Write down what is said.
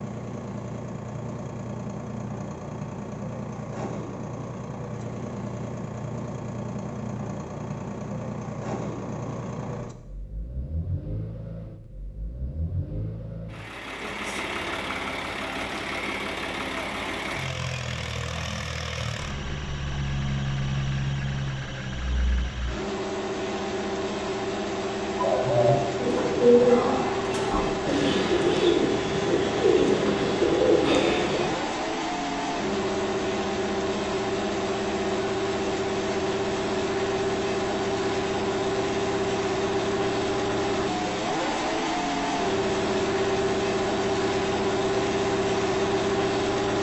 (no speech)